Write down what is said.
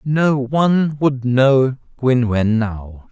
No one would know Gwynwen now.